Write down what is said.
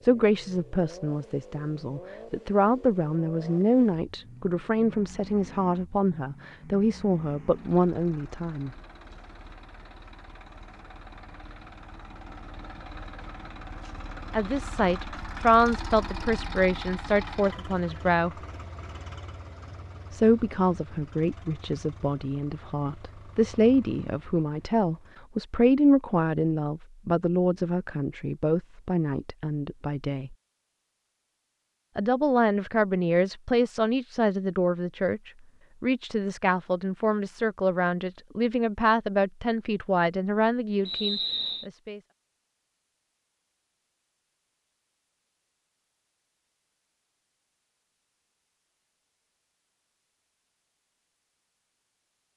So gracious of person was this damsel, that throughout the realm there was no knight could refrain from setting his heart upon her, though he saw her but one only time. At this sight, Franz felt the perspiration start forth upon his brow. So because of her great riches of body and of heart, this lady, of whom I tell, was prayed and required in love by the lords of her country, both by night and by day. A double line of carbineers, placed on each side of the door of the church, reached to the scaffold and formed a circle around it, leaving a path about 10 feet wide, and around the guillotine a space.